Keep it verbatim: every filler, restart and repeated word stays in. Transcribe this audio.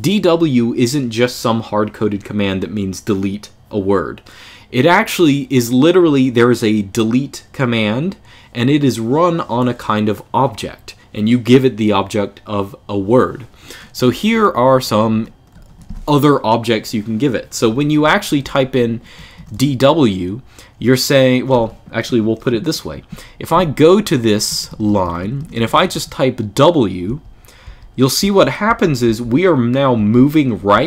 D W isn't just some hard-coded command that means delete a word. It actually is literally, there is a delete command, and it is run on a kind of object, and you give it the object of a word. So here are some other objects you can give it. So when you actually type in D W, you're saying, well, actually we'll put it this way. If I go to this line, and if I just type W, you'll see what happens is we are now moving right